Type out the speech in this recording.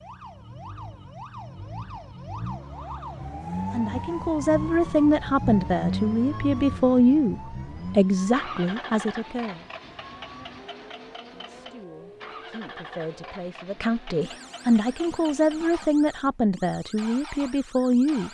And I can cause everything that happened there to reappear before you, exactly as it occurred. He preferred to play for the county, and I can cause everything that happened there to reappear before you,